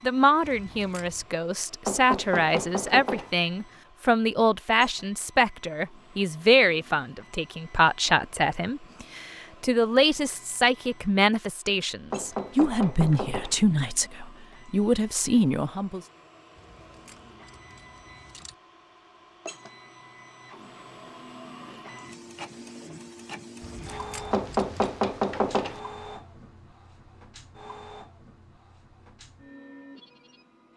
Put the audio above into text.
The modern humorous ghost satirizes everything from the old-fashioned specter, he's very fond of taking pot shots at him, to the latest psychic manifestations. You had been here 2 nights ago. You would have seen your humble...